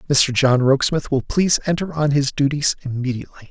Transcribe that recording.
Mr. John Rokesmith will please enter on his duties immediately.